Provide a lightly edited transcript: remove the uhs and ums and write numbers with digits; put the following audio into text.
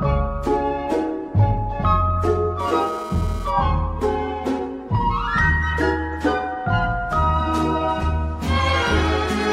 (no speech)